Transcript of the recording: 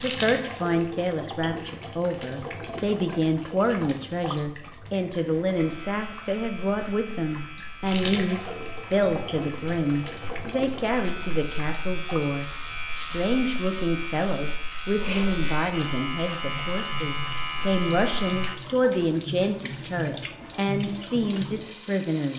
The first find Calus raptured over, they began pouring the treasure into the linen sacks they had brought with them, and these, filled to the brim, they carried to the castle door. Strange-looking fellows with human bodies and heads of horses came rushing toward the enchanted turret and seized its prisoners.